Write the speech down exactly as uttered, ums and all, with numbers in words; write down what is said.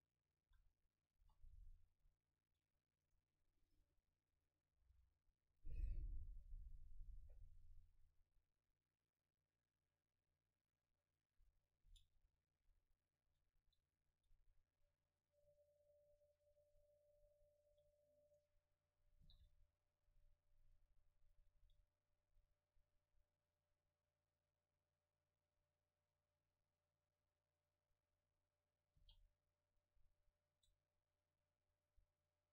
(no speech)